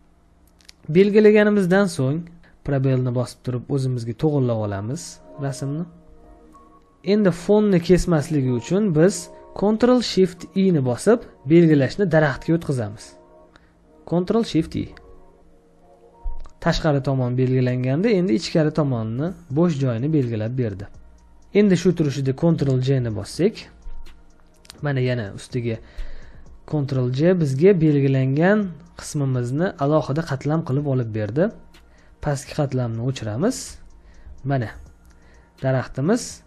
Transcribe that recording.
Belgilaganimizdan so'ng probelni bosib turib o'zimizga to'g'irlab olamiz rasmni. Endi fonni kesmasligi uchun biz Ctrl Shift I ni bosib belgilashni daraxtga o'tkazamiz. Ctrl Shift I. Tashqari tomon belgilanganda endi ichkari tomonni bo'sh joyini belgilab berdi. Endi shu turishida Ctrl J ni bossak, mana yana ustiga Ctrl J bizga belgilangan qismimizni alohida qatlam qilib olib berdi. Pastki qatlamni o'chiramiz. Mana daraxtimiz